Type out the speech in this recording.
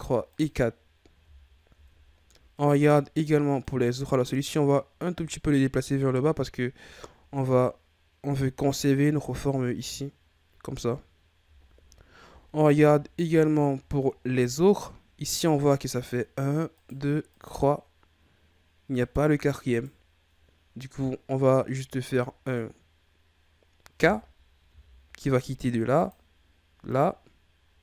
3 et 4. On regarde également pour les autres. Alors celui-ci, on va un tout petit peu les déplacer vers le bas parce que on veut conserver notre forme ici, comme ça. On regarde également pour les autres. Ici, on voit que ça fait 1, 2, 3. Il n'y a pas le quatrième. Du coup, on va juste faire un K qui va quitter de là, là